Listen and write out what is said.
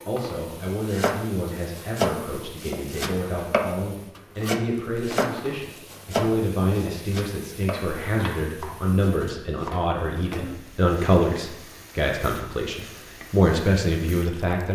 Also, I wonder if anyone has ever approached a gaming table without calling an immediate parade of superstition. I can only divine and distinguish that stakes were hazarded on numbers and on odd or even, and on colors. Guides contemplation. More especially in view of the fact that